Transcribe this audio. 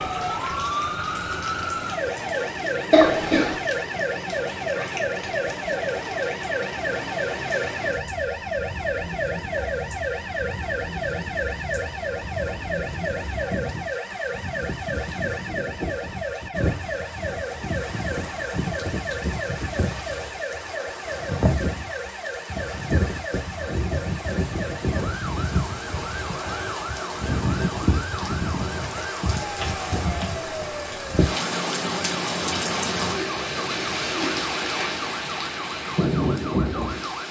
(no speech)